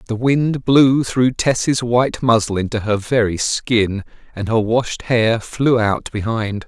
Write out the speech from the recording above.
The wind blew through Tess's white muslin to her very skin, and her washed hair flew out behind.